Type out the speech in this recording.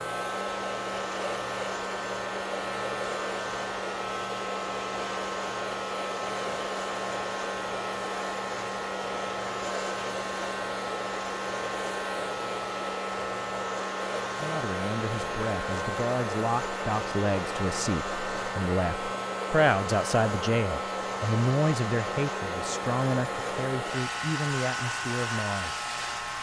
Under his breath as the guards locked Doc's legs to a seat and left. Crowds outside the jail, and the noise of their hatred was strong enough to carry through even the atmosphere of Mars.